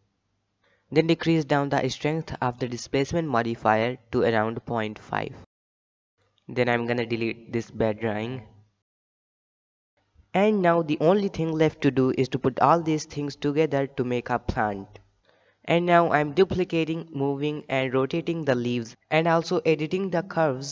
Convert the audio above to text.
Then decrease down the strength of the displacement modifier to around 0.5. Then I'm gonna delete this bad drawing. And now the only thing left to do is to put all these things together to make a plant. And now I'm duplicating, moving and rotating the leaves and also editing the curves